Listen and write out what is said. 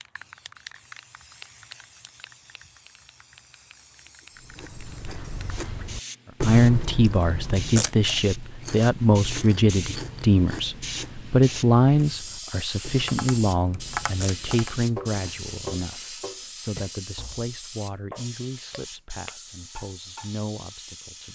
Iron T-bars that give this ship the utmost rigidity, steamers, but its lines are sufficiently long and their tapering gradual enough so that the displaced water easily slips past and poses no obstacle to